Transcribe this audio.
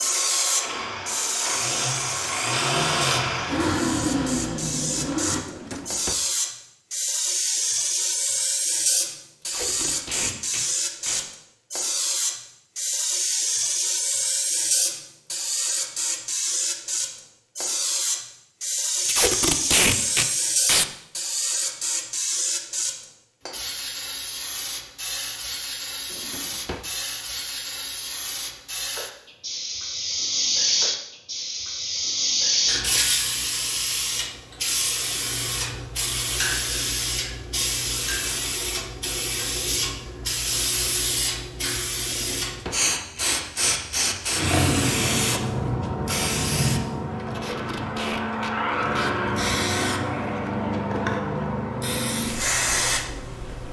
(no speech)